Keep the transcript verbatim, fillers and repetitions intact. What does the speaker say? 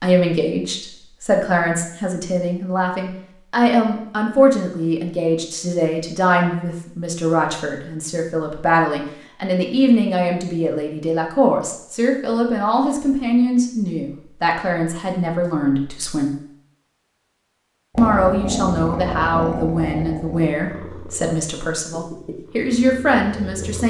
I am engaged, said Clarence, hesitating and laughing. I am unfortunately engaged today to dine with Mister Rochford and Sir Philip Baddely, and in the evening I am to be at Lady Delacour's. Sir Philip and all his companions knew that Clarence had never learned to swim. Tomorrow you shall know the how, the when, and the where, said Mister Percival. Here's your friend, Mister Saint